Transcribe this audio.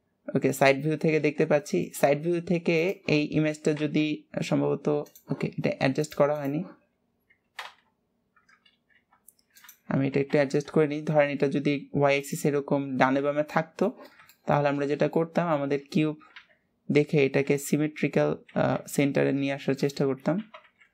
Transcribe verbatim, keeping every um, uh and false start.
ওকে side view থেকে দেখতে পাচ্ছি সাইড ভিউ থেকে এই ইমেজটা যদি সম্ভবত ওকে এটা অ্যাডজাস্ট করা হয়নি আমি এটা একটু অ্যাডজাস্ট করে নিই ধরেন এটা যদি ওয়াই অ্যাক্সিস এরকম ডানে বামে থাকতো তাহলে আমরা যেটা করতাম আমাদের কিউব দেখে এটাকে সিমেট্রিক্যাল সেন্টারে নিয়ে আসার চেষ্টা করতাম